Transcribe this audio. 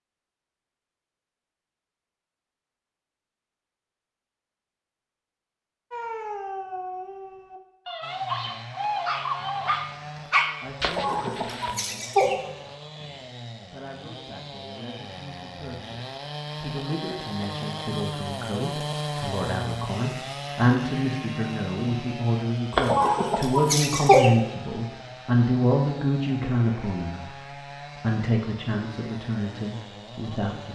deliberate measure to open the code, to go down the corner, and to lift your nose with the order you go, towards the incomprehensible, and do all the good you can upon it, and take the chance of eternity without